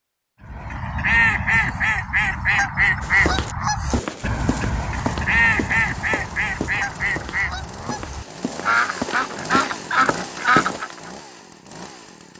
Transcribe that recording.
(no speech)